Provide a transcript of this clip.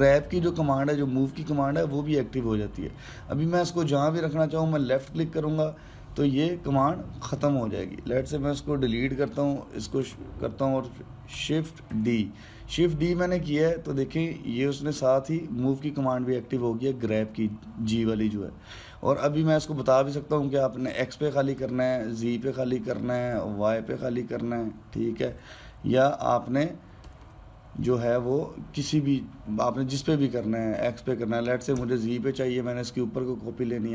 Rap की जो command है, जो मूव की कमांड है, वो भी एक्टिव हो जाती है। अभी मैं इसको जहाँ भी रखना चाहूँ मैं लेफ़्ट क्लिक करूँगा तो ये कमांड ख़त्म हो जाएगी। लेट से मैं इसको डिलीट करता हूँ, इसको करता हूँ और शिफ्ट डी मैंने किया है तो देखें ये उसने साथ ही मूव की कमांड भी एक्टिव हो गई है, ग्रैब की जी वाली जो है। और अभी मैं इसको बता भी सकता हूँ कि आपने एक्स पे खाली करना है, जी पे खाली करना है, वाई पे खाली करना है, ठीक है, या आपने जो है वो किसी भी आपने जिस पे भी करना है, एक्स पे करना है। लेट से मुझे जी पे चाहिए, मैंने इसके ऊपर को कॉपी लेनी है।